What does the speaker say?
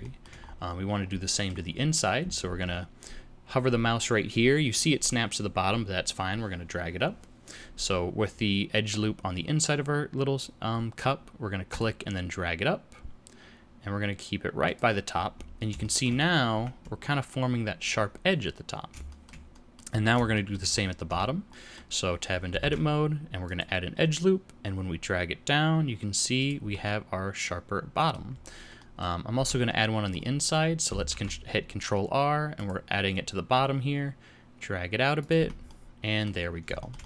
We want to do the same to the inside, so we're going to hover the mouse right here. You see it snaps to the bottom, but that's fine. We're going to drag it up. So with the edge loop on the inside of our little cup, we're going to click and then drag it up. And we're going to keep it right by the top. And you can see now we're kind of forming that sharp edge at the top. And now we're going to do the same at the bottom. So tab into edit mode, and we're going to add an edge loop. And when we drag it down, you can see we have our sharper bottom. I'm also going to add one on the inside. So let's hit Control R, and we're adding it to the bottom here. Drag it out a bit, and there we go.